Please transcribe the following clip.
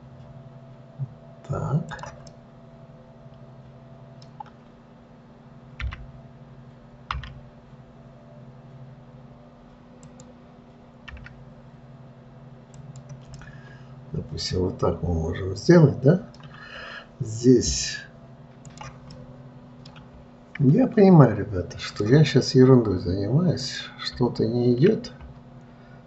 Так. Допустим, вот так мы можем сделать, да? Здесь... Я понимаю, ребята, что я сейчас ерундой занимаюсь, что-то не идет.